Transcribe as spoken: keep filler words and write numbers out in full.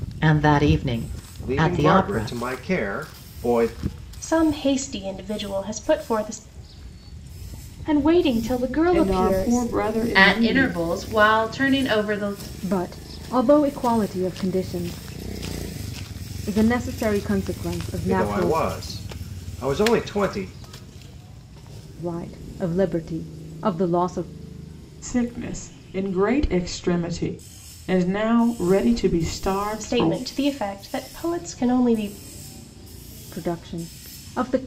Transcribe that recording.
And that evening, leaving at the Margaret opera, to my care, Boyd... Some hasty individual has put forth a... and waiting till the girl and appears our poor brother at indeed. intervals while turning over the... But, although equality of conditions is a necessary consequence of natural... You know I was. I was only twenty. Right, of liberty, of the loss of... Sickness, in great extremity, and now ready to be starved... Statement to the effect that poets can only be... Production of the